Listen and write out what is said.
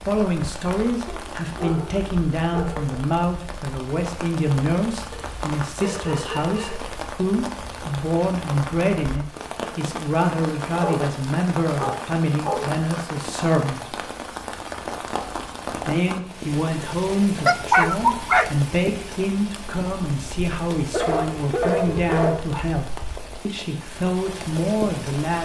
Following stories have been taken down from the mouth of a West Indian nurse in his sister's house who, born and bred in it, is rather regarded as a member of the family than as a servant. Then he went home to the troll and begged him to come and see how his swine were going down to hell, which he thought more of the lad